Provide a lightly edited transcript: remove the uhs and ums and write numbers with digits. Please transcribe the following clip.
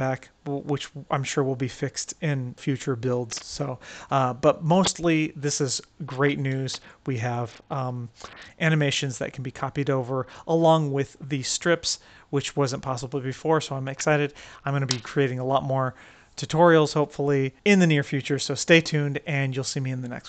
back, which I'm sure will be fixed in future builds. So, but mostly this is great news. We have animations that can be copied over along with the strips, which wasn't possible before. So I'm excited. I'm going to be creating a lot more tutorials hopefully in the near future. So stay tuned and you'll see me in the next one.